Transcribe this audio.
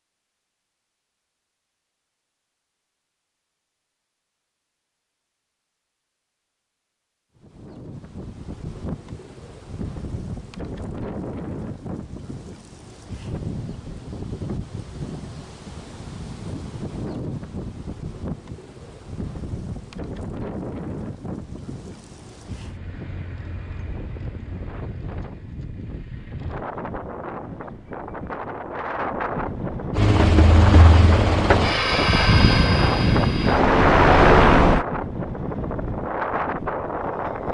(no speech)